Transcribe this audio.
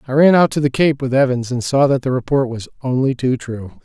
I ran out to the Cape with Evans and saw that the report was only too true.